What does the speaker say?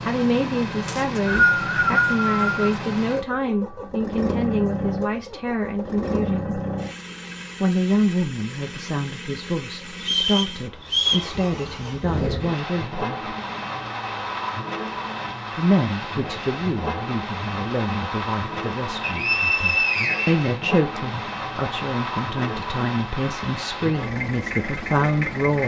Having made these discoveries, Captain Raz wasted no time in contending with his wife's terror and confusion. When the young woman heard the sound of his voice, she started and stared at him with eyes wide open. The men quitted the room, leaving her alone with the wife of the restaurant keeper. They lay choking, uttering from time to time a piercing scream amidst the profound roar